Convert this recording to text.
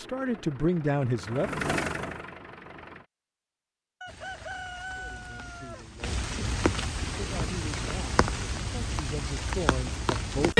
started to bring down his left of the thorns of both